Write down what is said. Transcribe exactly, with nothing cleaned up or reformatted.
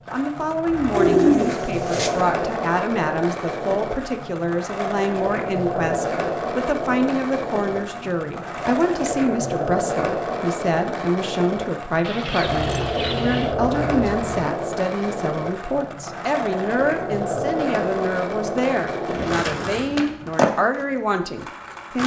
On the following morning the newspapers brought to Adam Adams the full particulars of the Langmore inquest, with the finding of the coroner's jury. "I want to see Mister Breslow," he said, and was shown to a private apartment, where the elderly man sat studying several reports. Every nerve in Cindy of a nerve was there, not a vein nor an artery wanting.